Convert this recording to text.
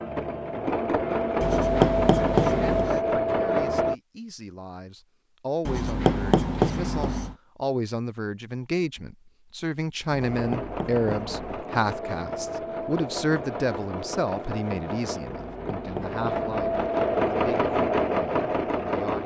Who live vicariously easy lives, always on the verge of dismissal, always on the verge of engagement. Serving Chinamen, Arabs, half-castes would have served the devil himself had he made it easy enough. And in the half-light,